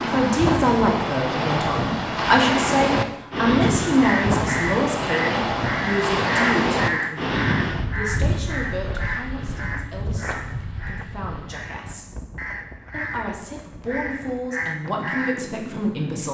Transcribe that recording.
But it is unlikely, he went on. I should say, unless he marries his lowest third, who is a dear to look at. The estate shall revert to Colonel Ston's eldest son, a confounded jackass. All are a set of born fools, and what can you expect from an imbecile?